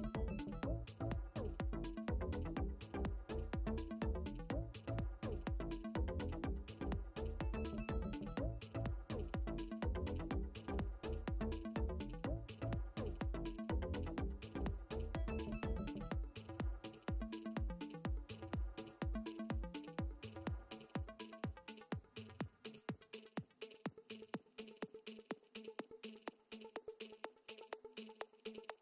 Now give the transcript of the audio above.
(no speech)